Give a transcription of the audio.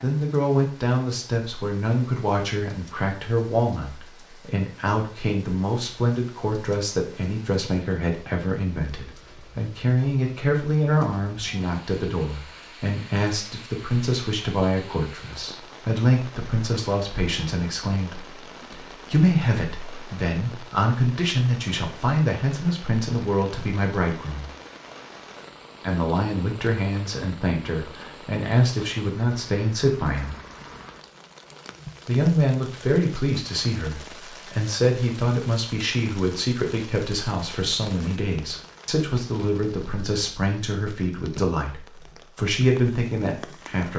Then the girl went down the steps where none could watch her and cracked her walnut, and out came the most splendid court dress that any dressmaker had ever invented. And carrying it carefully in her arms, she knocked at the door, and asked if the princess wished to buy a court dress. At length the princess lost patience and exclaimed, "You may have it, then, on condition that you shall find the handsomest prince in the world to be my bridegroom." And the lion licked her hands and thanked her, and asked if she would not stay and sit by him. The young man looked very pleased to see her, and said he thought it must be she who had secretly kept his house for so many days. Message was delivered. The princess sprang to her feet with delight, for she had been thinking that, after